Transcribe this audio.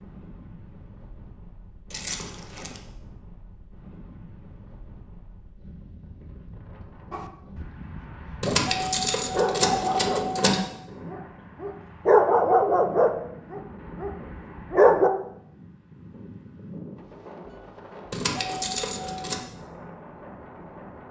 (no speech)